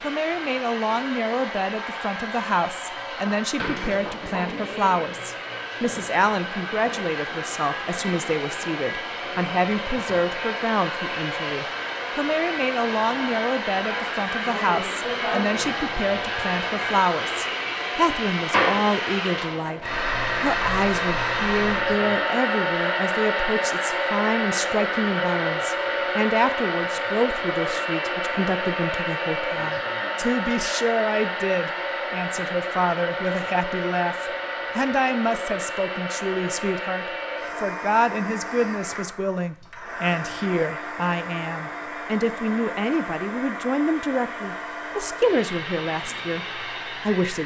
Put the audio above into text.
So Mary made a long narrow bed at the front of the house, and then she prepared to plant her flowers. Mrs. Allan congratulated herself, as soon as they were seated, on having preserved her ground from injury. So Mary made a long narrow bed at the front of the house, and then she prepared to plant her flowers. Catherine was all eager delight. Her eyes were here, there, everywhere as they approached its fine and striking environs, and afterwards drove through those streets which conducted them to the hotel. "To be sure I did," answered her father, with a happy laugh. "And I must have spoken truly, sweetheart, for God in his goodness was willing, and here I am." "And if we knew anybody, we would join them directly. The Skinners were here last year. I wish their